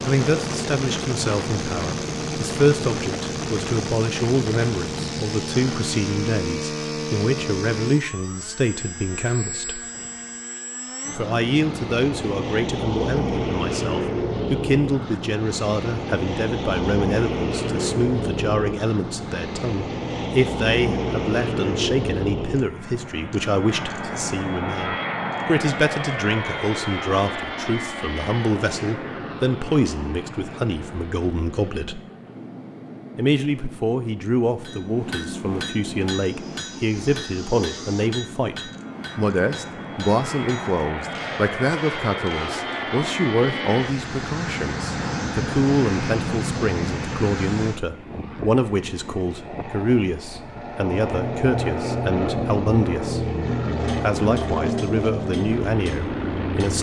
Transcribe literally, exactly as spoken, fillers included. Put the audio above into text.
Having thus established himself in power, his first object was to abolish all remembrance of the two preceding days in which a revolution in the state had been canvassed. For I yield to those who are greater and more eloquent than myself, who kindled with generous ardour have endeavoured by Roman eloquence to smooth the jarring elements of their tongue, if they have left unshaken any pillar of history which I wished to see remain. For it is better to drink a wholesome draught of truth from the humble vessel than poison mixed with honey from a golden goblet. Immediately before he drew off the waters from the Fusian lake, he exhibited upon it a naval fight. Modest, blossom enclosed, like that of Catullus, was she worth all these precautions? The cool and plentiful springs of the Claudian water, one of which is called Caeruleus, and the other Curtius and Albundius, as likewise the river of the New Anio, in a